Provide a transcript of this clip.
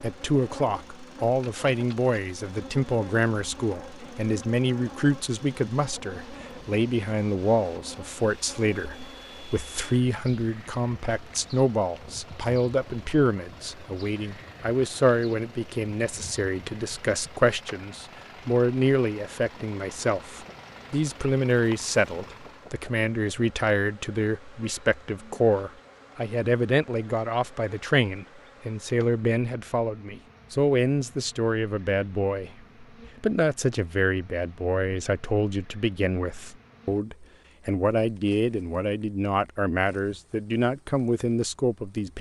At 2 o'clock, all the fighting boys of the Temple Grammar School, and as many recruits as we could muster, lay behind the walls of Fort Slater, with 300 compact snowballs piled up in pyramids, awaiting. I was sorry when it became necessary to discuss questions more nearly affecting myself. These preliminaries settled, the commanders retired to their respective corps. I had evidently got off by the train, and Sailor Ben had followed me. So ends the story of a bad boy. But not such a very bad boy as I told you to begin with. And what I did and what I did not are matters that do not come within the scope of these